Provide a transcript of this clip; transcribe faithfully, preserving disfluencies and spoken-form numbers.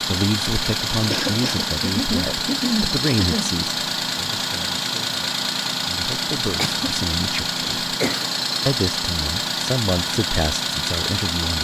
The leaves were thick upon the trees and heavy with wet, but the rain had ceased. And the hopeful birds were singing cheerfully. By this time, some months had passed since our interview on